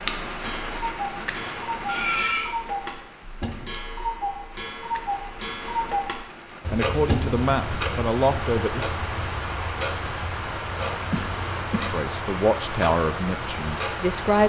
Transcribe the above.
And according to the map that I loft over the watchtower of Neptune. Describe